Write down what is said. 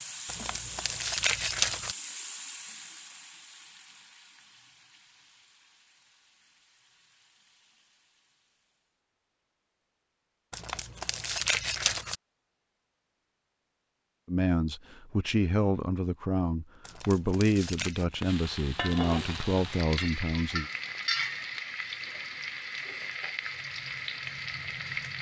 Commands, which he held under the Crown, were believed at the Dutch embassy to amount to £12,000 each.